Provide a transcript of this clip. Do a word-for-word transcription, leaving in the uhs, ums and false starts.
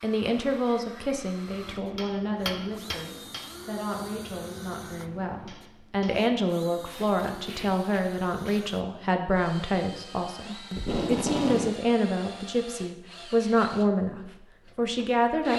In the intervals of kissing, they told one another in whispers that Aunt Rachel was not very well, and Angela woke Flora to tell her that Aunt Rachel had brown toes also. It seemed as if Annabel, the gypsy, was not warm enough, for she gathered up